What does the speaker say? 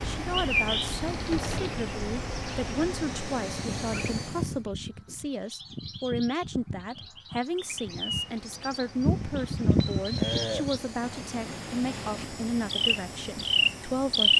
She thought about so considerably that once or twice we thought it impossible she could see us, or imagined that, having seen us and discovered no person on board, she was about to take and make off in another direction. 12 or